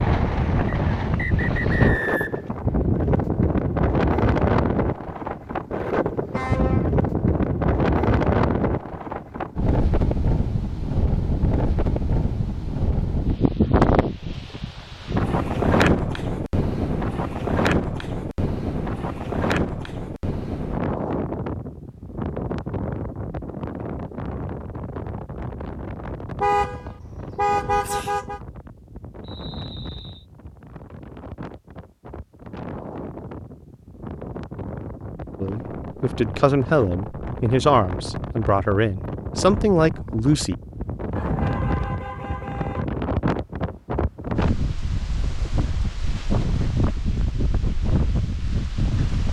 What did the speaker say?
Lifted Cousin Helen in his arms and brought her in. Something like Lucy.